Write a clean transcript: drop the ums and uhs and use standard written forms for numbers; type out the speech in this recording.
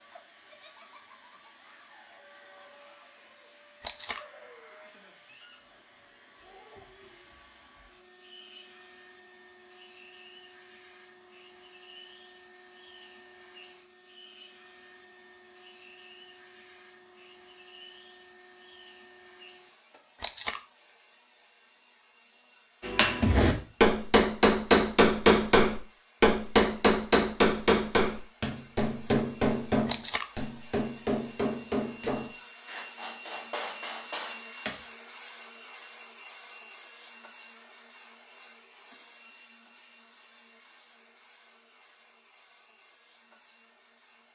(no speech)